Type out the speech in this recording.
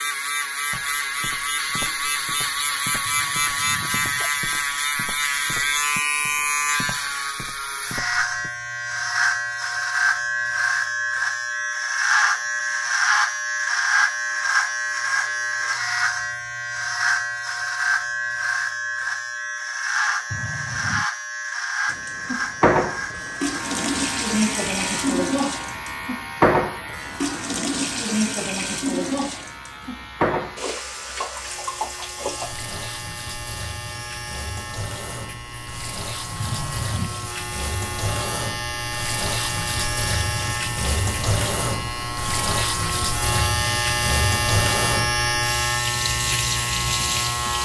(no speech)